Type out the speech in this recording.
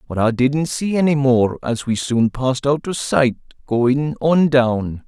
but I didn't see any more as we soon passed out of sight, going on down.